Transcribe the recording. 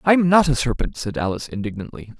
"I am not a serpent," said Alice indignantly.